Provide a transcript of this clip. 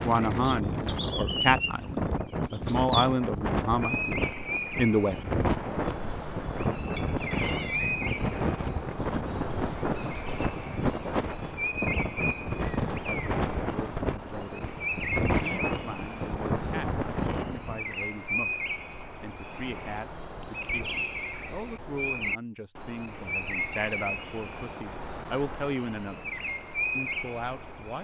Guanahan, or Cat Island, a small island of Bahama in the west. All the cruel and unjust things that have been said about poor Pussy, I will tell you in another chapter. Things pull out, why